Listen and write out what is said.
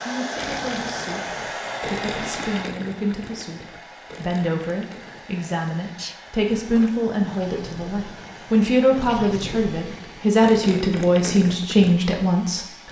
Let's take a look soup. Pick up the spoon and look into the soup. Bend over it, examine it, take a spoonful and hold it to the light. When Fyodor Pavlovich heard of it, his attitude to the boy seemed changed at once.